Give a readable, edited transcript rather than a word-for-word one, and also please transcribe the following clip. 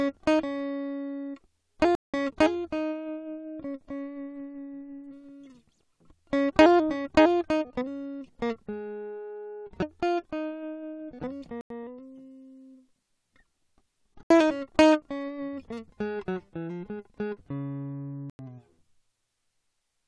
(no speech)